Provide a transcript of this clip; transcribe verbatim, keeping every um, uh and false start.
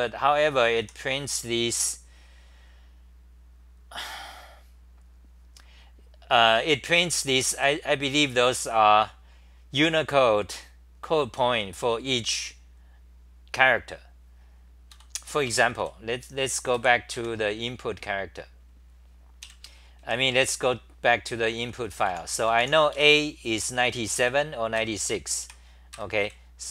but however it prints these uh, it prints these I, I believe those are Unicode code point for each character. For example, let's let's go back to the input character. I mean, let's go back to the input file. So I know A is ninety-seven or ninety-six. Okay,